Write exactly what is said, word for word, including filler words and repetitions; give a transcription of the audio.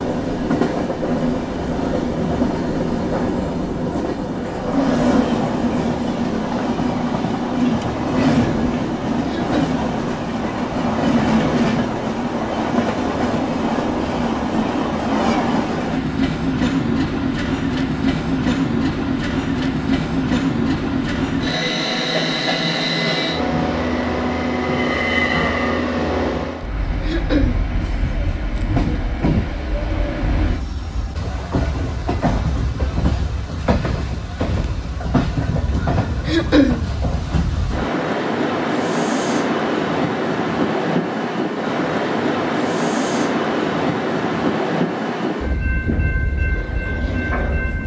(no speech)